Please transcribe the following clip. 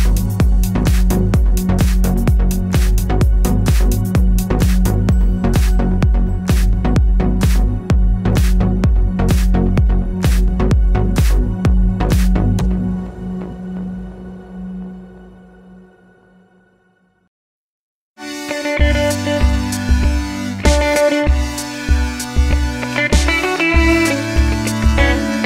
(no speech)